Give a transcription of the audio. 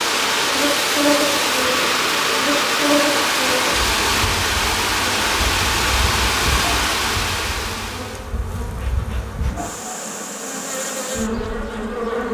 (no speech)